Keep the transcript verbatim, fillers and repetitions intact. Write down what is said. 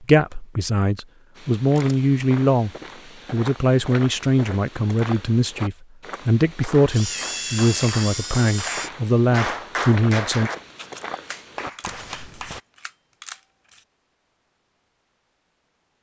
gap, besides, was more than usually long. It was a place where any stranger might come readily to mischief, and Dick bethought him, with something like a pang, of the lad whom he had sent